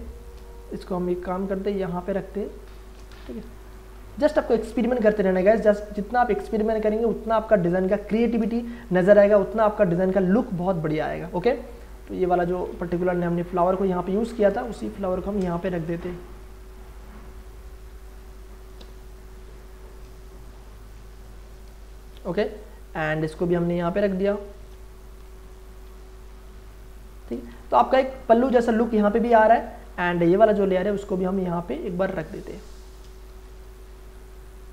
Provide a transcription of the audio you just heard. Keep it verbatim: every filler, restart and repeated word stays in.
इसको हम एक काम करते हैं, यहाँ पे रखते हैं, ठीक है। जस्ट आपको एक्सपेरिमेंट करते रहना गाइस, जस्ट जितना आप एक्सपेरिमेंट करेंगे उतना आपका डिज़ाइन का क्रिएटिविटी नज़र आएगा, उतना आपका डिज़ाइन का लुक बहुत बढ़िया आएगा, ओके। तो ये वाला जो पर्टिकुलर ने हमने फ्लावर को यहाँ पे यूज़ किया था, उसी फ्लावर को हम यहाँ पे रख देते हैं। ओके, एंड इसको भी हमने यहाँ पे रख दिया, ठीक है। तो आपका एक पल्लू जैसा लुक यहाँ पे भी आ रहा है, एंड ये वाला जो लेयर है उसको भी हम यहाँ पे एक बार रख देते हैं।